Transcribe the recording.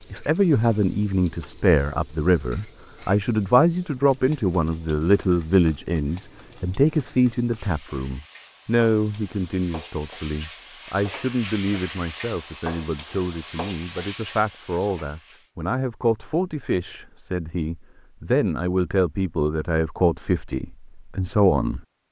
If ever you have an evening to spare up the river, I should advise you to drop into one of the little village inns and take a seat in the tap room. No, he continues thoughtfully, I shouldn't believe it myself if anybody told it to me, but it's a fact for all that. When I have caught 40 fish, said he, then I will tell people that I have caught 50, and so on.